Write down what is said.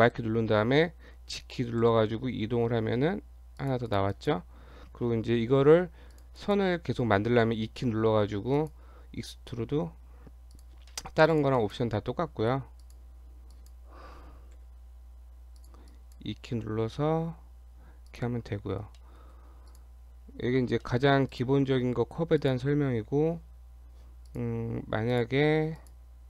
마이크 누른 다음에 G키 눌러가지고 이동을 하면은 하나 더 나왔죠. 그리고 이제 이거를 선을 계속 만들려면 E키 눌러가지고 익스트루드, 다른 거랑 옵션 다 똑같고요. E키 눌러서 이렇게 하면 되고요. 이게 이제 가장 기본적인 거 컵에 대한 설명이고, 만약에